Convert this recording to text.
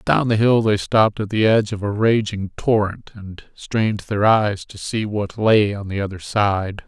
Down the hill they stopped at the edge of a raging torrent and strained their eyes to see what lay on the other side.